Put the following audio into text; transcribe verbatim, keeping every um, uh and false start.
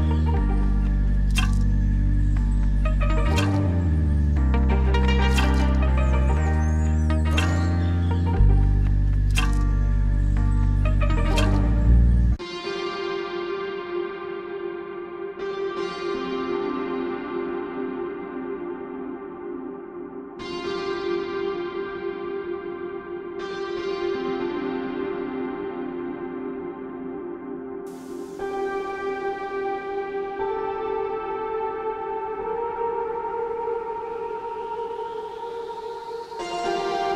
(no speech)